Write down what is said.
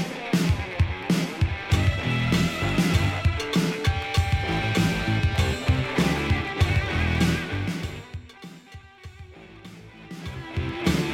(no speech)